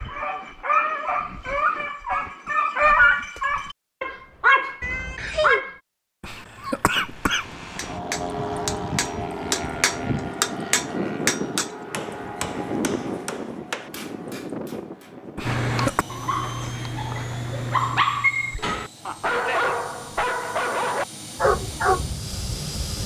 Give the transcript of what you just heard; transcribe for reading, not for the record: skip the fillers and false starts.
(no speech)